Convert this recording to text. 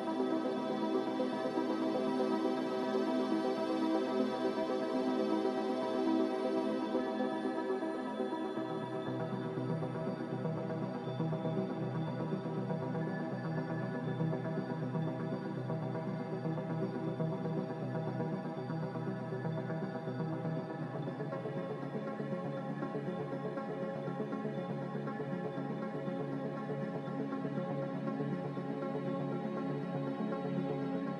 (no speech)